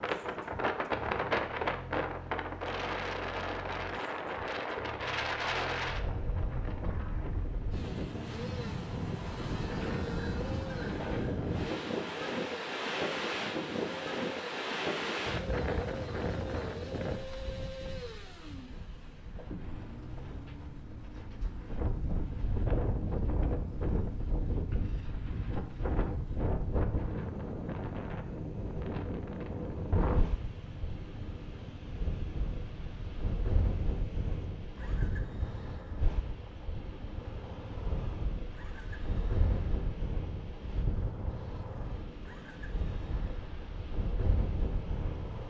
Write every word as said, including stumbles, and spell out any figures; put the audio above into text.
(no speech)